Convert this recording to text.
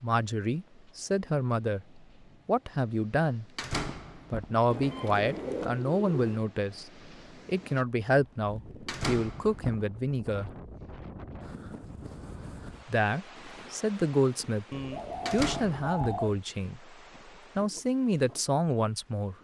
"Marjorie," said her mother, "what have you done? But now be quiet and no one will notice. It cannot be helped now. We will cook him with vinegar." "There," said the goldsmith, "you shall have the gold chain. Now sing me that song once more."